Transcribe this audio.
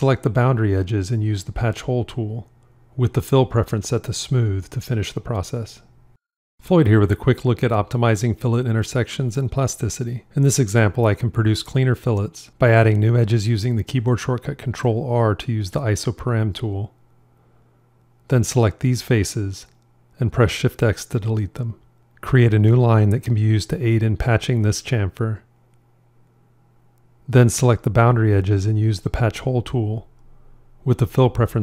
Select the boundary edges and use the Patch Hole tool, with the fill preference set to smooth to finish the process. Floyd here with a quick look at optimizing fillet intersections and plasticity. In this example, I can produce cleaner fillets by adding new edges using the keyboard shortcut Ctrl-R to use the Isoparam tool. Then select these faces and press Shift-X to delete them. Create a new line that can be used to aid in patching this chamfer. Then select the boundary edges and use the Patch Hole tool, with the fill preference